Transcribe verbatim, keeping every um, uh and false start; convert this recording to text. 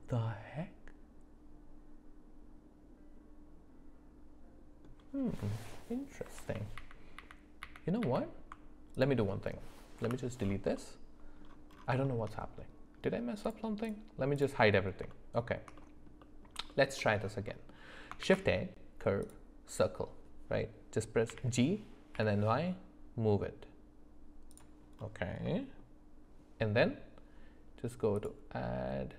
the heck? Hmm, interesting. You know what? Let me do one thing. Let me just delete this. I don't know what's happening. Did I mess up something? Let me just hide everything. Okay. Let's try this again. Shift A, curve, circle, right? Just press G and then Y, move it. Okay. And then just go to add